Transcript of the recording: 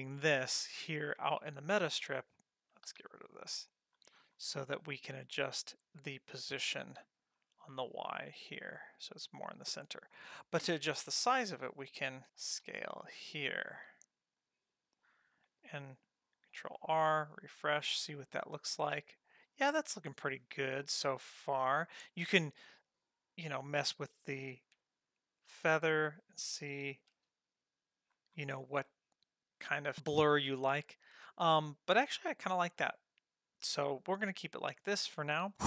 this here out in the meta strip. Let's get rid of this so that we can adjust the position on the Y here, so it's more in the center. But to adjust the size of it, we can scale here and Control R, refresh, see what that looks like. Yeah, that's looking pretty good so far. You can, mess with the feather and see, what kind of blur you like. But actually, I kind of like that. So we're going to keep it like this for now.